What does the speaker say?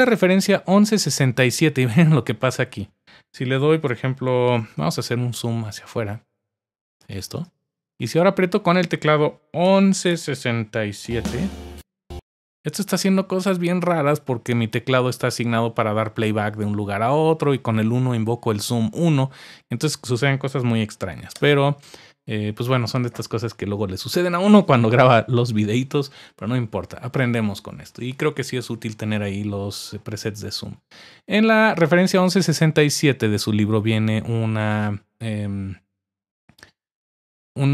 referencia 1167 y ven lo que pasa aquí. Si le doy, por ejemplo, vamos a hacer un zoom hacia afuera. Esto. Y si ahora aprieto con el teclado 1167, esto está haciendo cosas bien raras porque mi teclado está asignado para dar playback de un lugar a otro y con el 1 invoco el zoom 1. Entonces suceden cosas muy extrañas. Pero, pues bueno, son de estas cosas que luego le suceden a uno cuando graba los videitos. Pero no importa, aprendemos con esto. Y creo que sí es útil tener ahí los presets de zoom. En la referencia 1167 de su libro viene una